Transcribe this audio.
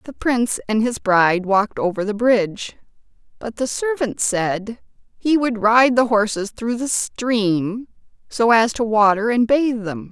The prince and his bride walked over the bridge, but the servant said he would ride the horses through the stream so as to water and bathe them.